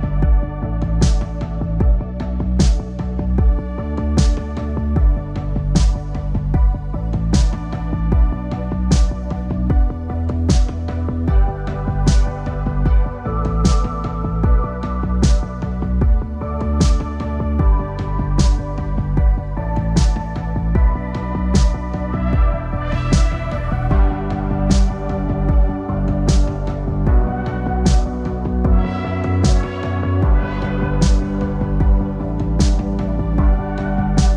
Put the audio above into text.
(no speech)